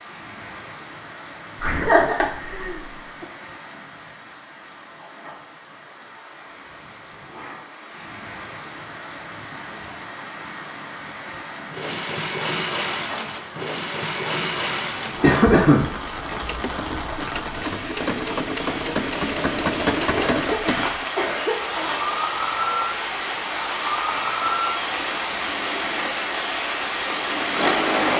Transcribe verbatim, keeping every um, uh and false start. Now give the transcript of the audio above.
(no speech)